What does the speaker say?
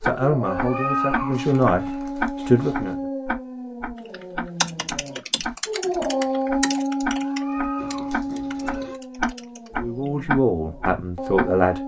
Alma, holding the sacrificial knife, stood looking at them. "To reward you all," Patton thought the lad.